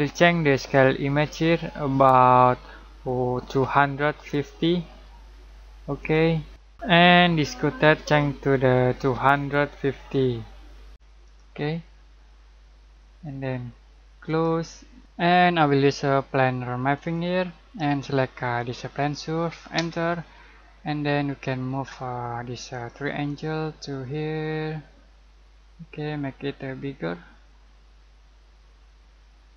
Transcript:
We'll change the scale image here about 250. Okay, and this cutter change to the 250. Okay, and then close, and I will use a planar mapping here and select this plane source, enter, and then we can move this triangle to here. Okay, make it bigger.